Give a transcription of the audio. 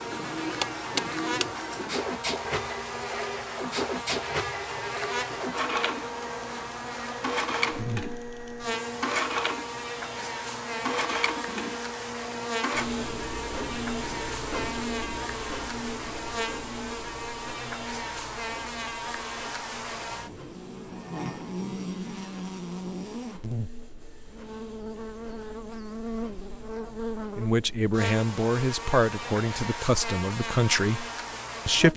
in which Abraham bore his part according to the custom of the country. The ship